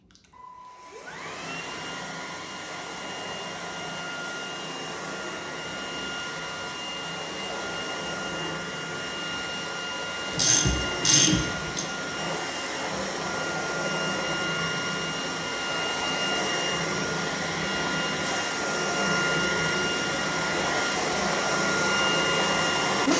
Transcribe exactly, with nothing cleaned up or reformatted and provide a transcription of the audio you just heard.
(no speech)